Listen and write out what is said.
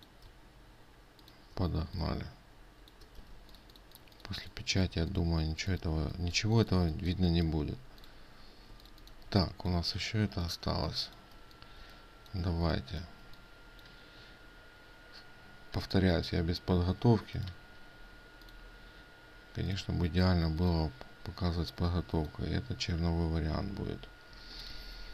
Подогнали. После печати, я думаю, ничего этого видно не будет. Так, у нас еще это осталось. Давайте. Повторяюсь, я без подготовки. Конечно, бы идеально было показывать с подготовкой. Это черновой вариант будет.